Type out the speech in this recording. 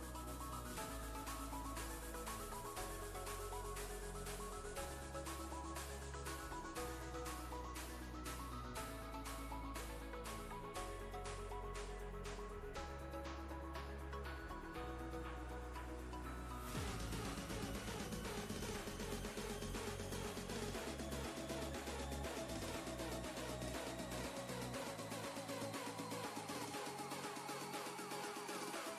(no speech)